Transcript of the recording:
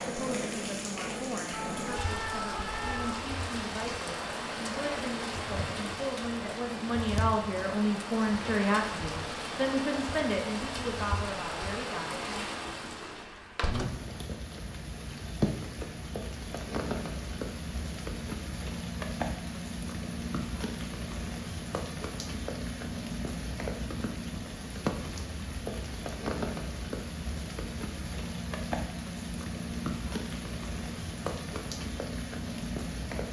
Money at all here, only foreign curiosity. Then we couldn't spend it, and people would gobble it out. We already got it.